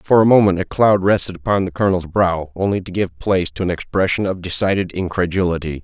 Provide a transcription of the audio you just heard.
For a moment a cloud rested upon the colonel's brow, only to give place to an expression of decided incredulity.